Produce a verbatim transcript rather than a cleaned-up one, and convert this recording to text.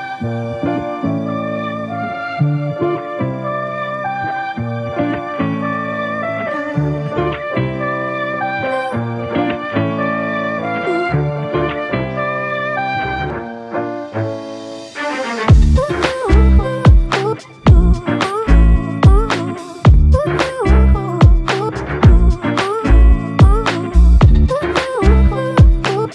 (no speech)